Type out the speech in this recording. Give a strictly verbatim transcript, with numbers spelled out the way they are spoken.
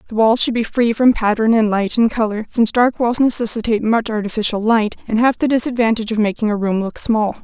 The walls should be free from pattern in light and color, since dark walls necessitate much artificial light and have the disadvantage of making a room look small.